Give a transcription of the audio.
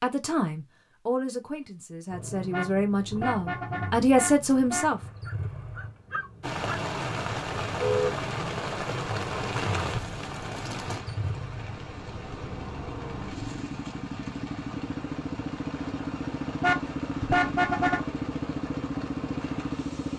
At the time, all his acquaintances had said he was very much in love, and he had said so himself.